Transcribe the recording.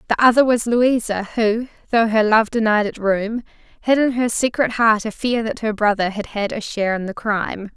The other was Louisa, who, though her love denied it room, hid in her secret heart a fear that her brother had had a share in the crime.